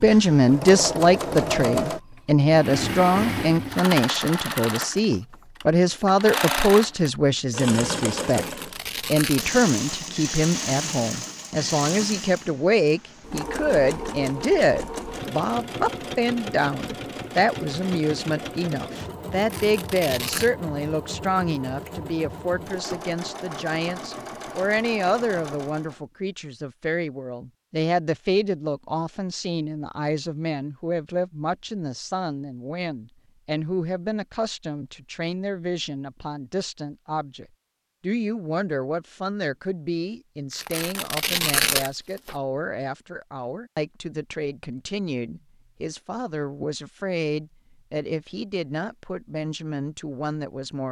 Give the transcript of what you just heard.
Benjamin disliked the trade and had a strong inclination to go to sea, but his father opposed his wishes in this respect and determined to keep him at home. As long as he kept awake, he could and did bob up and down. That was amusement enough. That big bed certainly looked strong enough to be a fortress against the giants or any other of the wonderful creatures of fairy world. They had the faded look often seen in the eyes of men who have lived much in the sun and wind, and who have been accustomed to train their vision upon distant objects. Do you wonder what fun there could be in staying up in that basket hour after hour? Like to the trade continued, his father was afraid that if he did not put Benjamin to one that was more